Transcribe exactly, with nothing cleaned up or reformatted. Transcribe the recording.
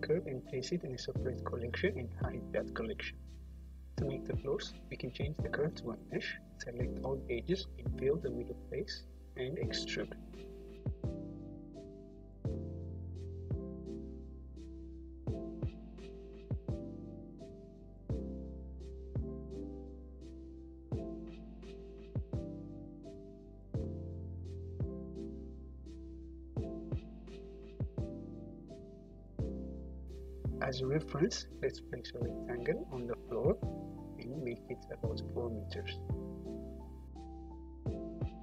curve and place it in a separate collection and hide that collection. To make the floors, we can change the curve to a mesh, select all edges and fill them with a place, and extrude. As a reference, let's place a rectangle on the floor and make it about four meters.